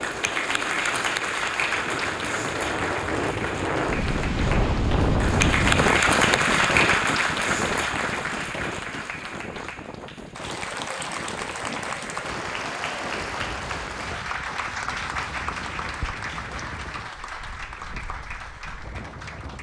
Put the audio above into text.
(no speech)